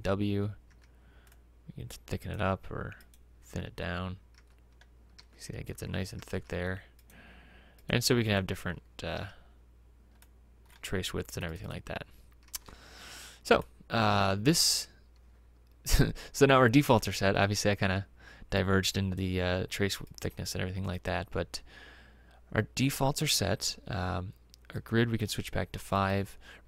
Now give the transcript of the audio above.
W. We can thicken it up or thin it down. You see that gets it nice and thick there. And so we can have different trace widths and everything like that. So so now our defaults are set. Obviously I kind of diverged into the trace thickness and everything like that, but our defaults are set. Our grid we can switch back to 5.